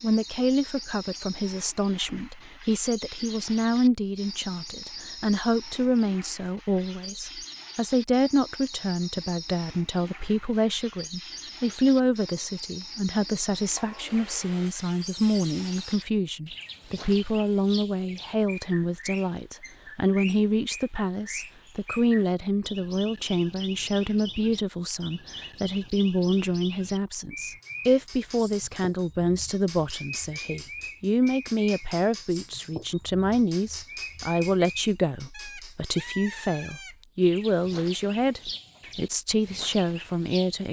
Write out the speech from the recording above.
When the Caliph recovered from his astonishment, he said that he was now indeed enchanted, and hoped to remain so always. As they dared not return to Baghdad and tell the people their chagrin, they flew over the city and had the satisfaction of seeing signs of mourning and confusion. The people along the way hailed him with delight, and when he reached the palace, the Queen led him to the royal chamber and showed him a beautiful son that had been born during his absence. "If before this candle burns to the bottom," said he, "you make me a pair of boots reaching to my knees, I will let you go, but if you fail, you will lose your head." Its teeth showed from ear to